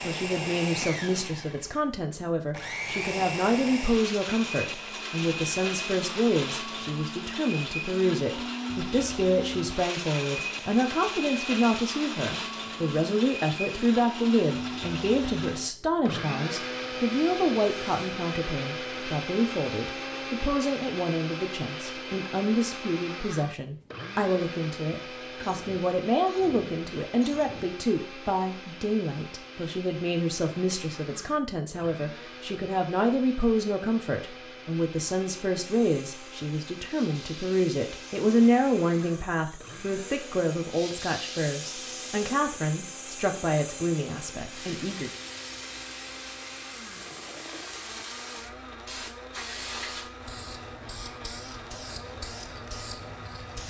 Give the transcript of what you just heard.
When she had made herself mistress of its contents, however, she could have neither repose nor comfort, and with the sun's first rays she was determined to peruse it. With this spirit she sprang forward, and her confidence did not deceive her. Her resolute effort threw back the lid, and gave to her astonished eyes the view of a white cotton counterpane, properly folded, reposing at one end of the chest, in undisputed possession. "I will look into it. Cost me what it may, I will look into it, and directly too, by daylight." Till she had made herself mistress of its contents, however, she could have neither repose nor comfort, and with the sun's first rays she was determined to peruse it. It was a narrow winding path through a thick grove of old Scotch firs, and Catherine, struck by its gloomy aspect, and eager